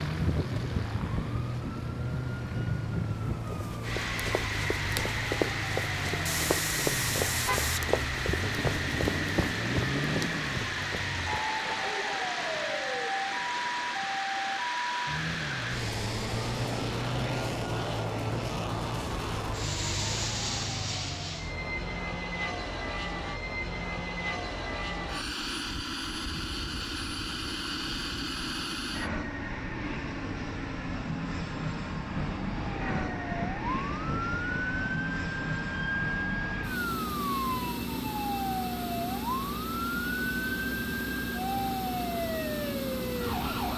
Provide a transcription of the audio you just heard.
(no speech)